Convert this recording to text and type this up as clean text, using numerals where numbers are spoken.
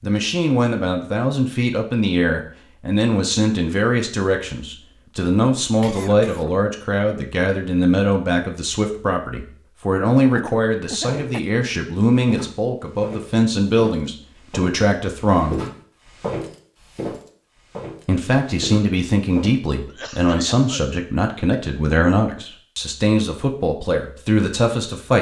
The machine went about 1,000 feet up in the air and then was sent in various directions, to the no small delight of a large crowd that gathered in the meadow back of the Swift property, for it only required the sight of the airship looming its bulk above the fence and buildings to attract a throng. In fact, he seemed to be thinking deeply and on some subject not connected with aeronautics. Sustains a football player through the toughest of fights.